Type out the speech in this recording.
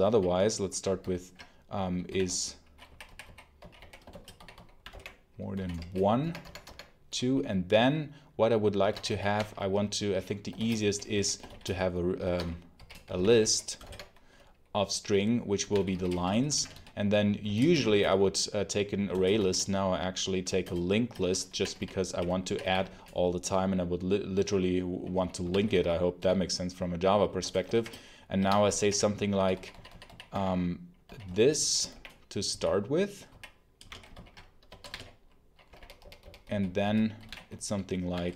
Otherwise, let's start with is more than 1, 2, and then what I would like to have, I think the easiest is to have a list of string, which will be the lines. And then usually I would take an array list. Now I actually take a linked list just because I want to add all the time and I would literally want to link it. I hope that makes sense from a Java perspective. And now I say something like this to start with. And then it's something like